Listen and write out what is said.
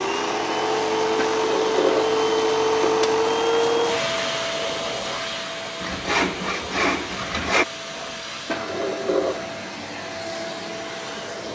(no speech)